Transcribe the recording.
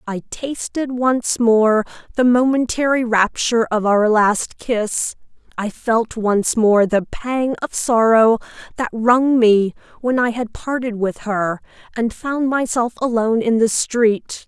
I tasted once more the momentary rapture of our last kiss. I felt once more the pang of sorrow that wrung me when I had parted with her and found myself alone in the street.